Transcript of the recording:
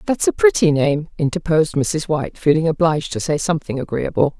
"That's a pretty name," interposed Mrs. White, feeling obliged to say something agreeable.